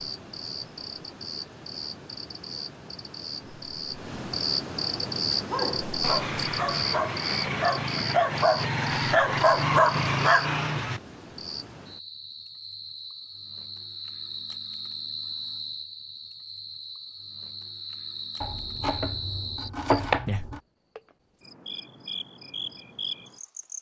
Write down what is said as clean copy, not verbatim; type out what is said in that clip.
Yeah.